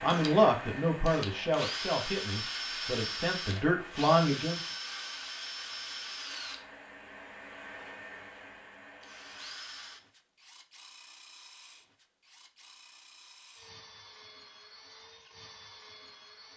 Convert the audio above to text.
I'm in luck that no part of the shell itself hit me, but it sent the dirt flying against.